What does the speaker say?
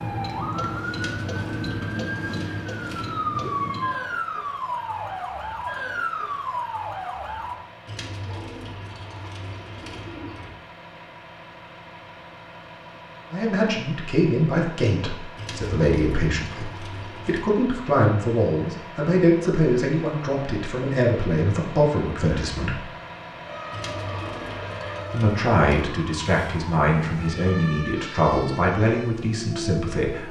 I imagine it came in by the gate, said the lady impatiently. It couldn't have climbed the walls, and I don't suppose anyone dropped it from an aeroplane for bottle advertisement. Emma tried to distract his mind from his own immediate troubles by dwelling with decent sympathy